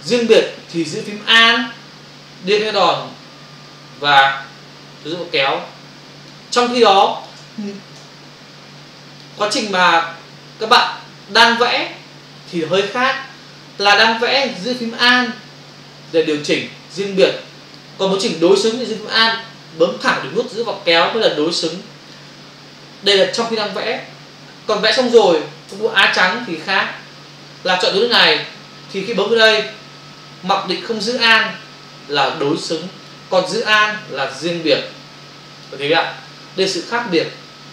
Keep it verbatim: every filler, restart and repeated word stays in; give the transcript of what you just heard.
Riêng biệt thì giữa phím An, điện cái đòn và sử dụng kéo. Trong khi đó quá trình mà các bạn đang vẽ thì hơi khác, là đang vẽ giữ phím An để điều chỉnh riêng biệt, còn muốn chỉnh đối xứng thì giữ phím An bấm thẳng đến nút giữ vào kéo mới là đối xứng. Đây là trong khi đang vẽ. Còn vẽ xong rồi công cụ A trắng thì khác, là chọn nút này thì khi bấm vào đây mặc định không giữ An là đối xứng, còn giữ An là riêng biệt. Thấy ạ? Đây là sự khác biệt